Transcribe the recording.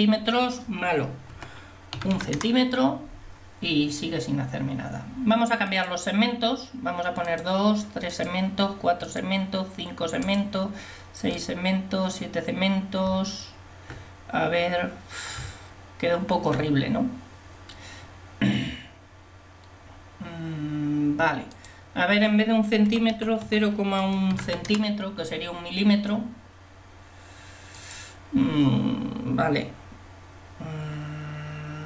centímetros, malo, 1 centímetro y sigue sin hacerme nada. Vamos a cambiar los segmentos, vamos a poner 2, 3 segmentos, 4 segmentos, 5 segmentos, 6 segmentos, 7 segmentos. A ver, queda un poco horrible, ¿no? Vale, a ver, en vez de 1 centímetro, 0,1 centímetro, que sería 1 milímetro. Vale.